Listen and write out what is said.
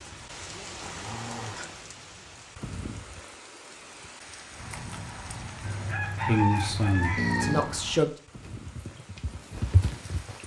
Ping song. It's not shut.